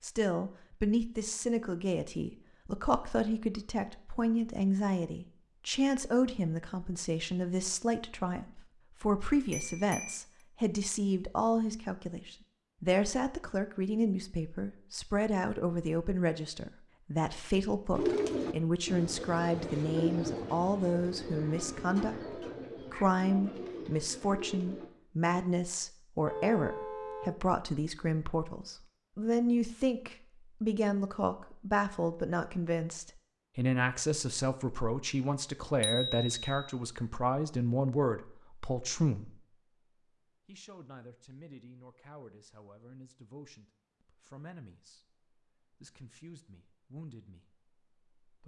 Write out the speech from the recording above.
Still, beneath this cynical gaiety, Lecoq thought he could detect poignant anxiety. Chance owed him the compensation of this slight triumph, for previous events had deceived all his calculation. There sat the clerk reading a newspaper spread out over the open register, that fatal book in which are inscribed the names of all those whom misconduct, crime, misfortune, madness, or error have brought to these grim portals. "Then you think," began Lecoq, baffled but not convinced. In an access of self-reproach, he once declared that his character was comprised in one word, poltroon. He showed neither timidity nor cowardice, however, in his devotion from enemies. This confused me, wounded me.